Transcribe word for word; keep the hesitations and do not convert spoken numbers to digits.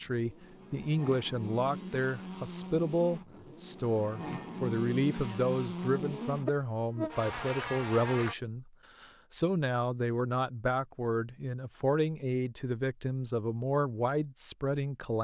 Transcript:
country, the English unlocked their hospitable store for the relief of those driven from their homes by political revolution. So now they were not backward in affording aid to the victims of a more wide-spreading calamity.